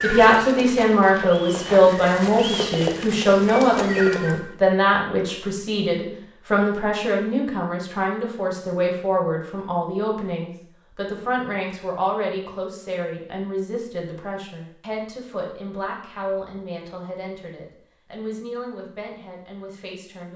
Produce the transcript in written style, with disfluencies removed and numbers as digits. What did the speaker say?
The Piazza di San Marco was filled by a multitude who showed no other movement than that which proceeded from the pressure of newcomers trying to force their way forward from all the openings. But the front ranks were already close serried and resisted the pressure. Head to foot in black cowl and mantle had entered it, and was kneeling with bent head and with face turned